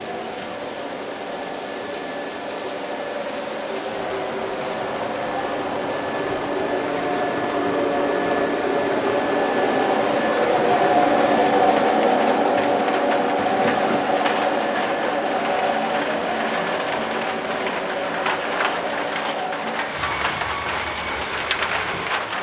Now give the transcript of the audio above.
(no speech)